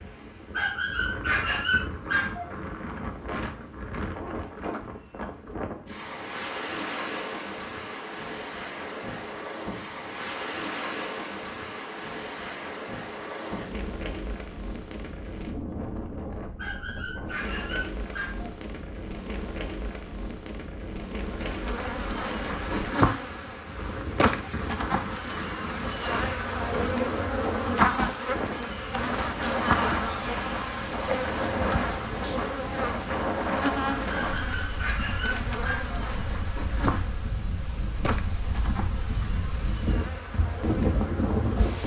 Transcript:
(no speech)